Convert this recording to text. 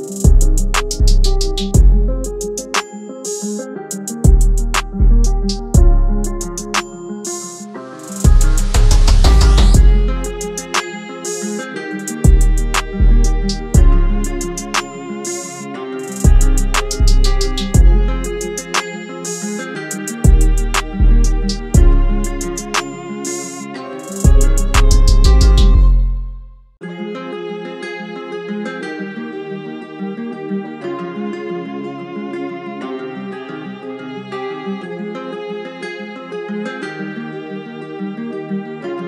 (no speech)